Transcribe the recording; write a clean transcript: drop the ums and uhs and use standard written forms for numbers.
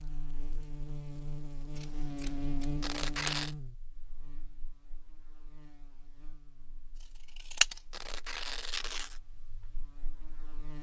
(no speech)